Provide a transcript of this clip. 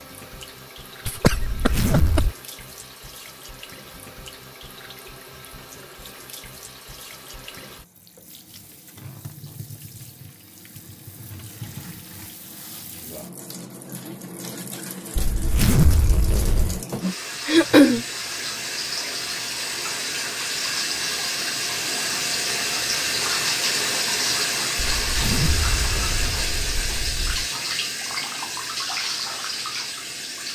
(no speech)